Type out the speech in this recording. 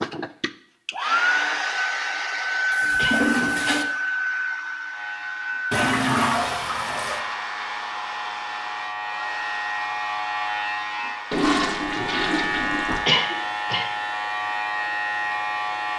(no speech)